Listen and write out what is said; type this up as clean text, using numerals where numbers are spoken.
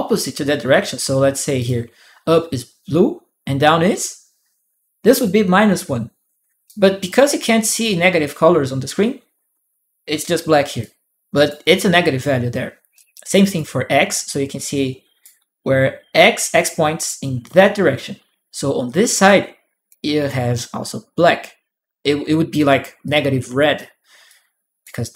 opposite to that direction. So let's say here, up is blue and down is, this would be -1. But because you can't see negative colors on the screen, it's just black here. But it's a negative value there. Same thing for x, so you can see where x points in that direction. So on this side, it has also black. It would be like negative red, because